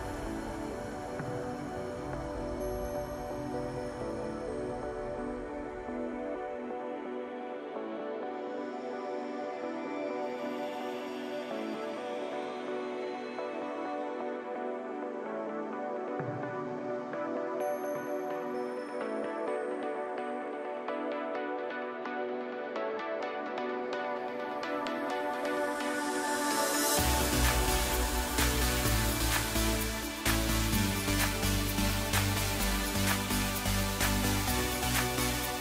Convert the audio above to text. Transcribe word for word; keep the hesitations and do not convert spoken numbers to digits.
(no speech)